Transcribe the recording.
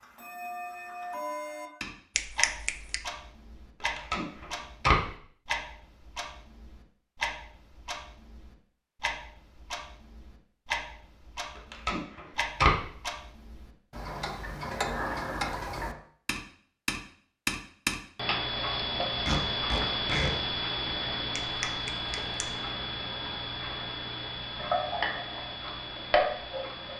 (no speech)